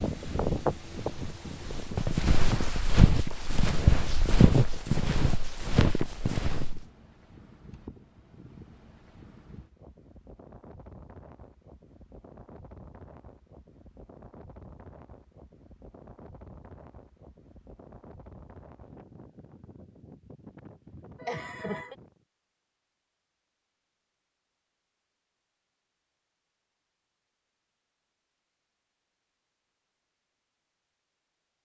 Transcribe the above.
(no speech)